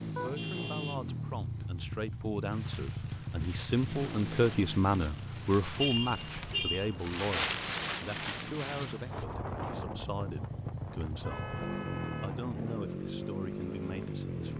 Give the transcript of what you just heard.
Bertrand Ballard's prompt and straightforward answers and his simple and courteous manner were a full match for the able lawyer, and after 2 hours of effort he subsided to himself. I don't know if this story can be made to satisfy